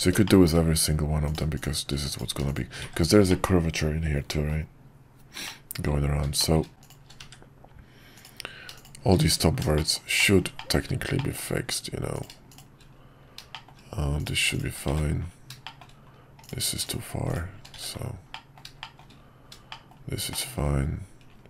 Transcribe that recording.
So you could do with every single one of them, because this is what's going to be, because there's a curvature in here too, right? Going around. So all these top words should technically be fixed, you know. This should be fine. This is too far, so this is fine.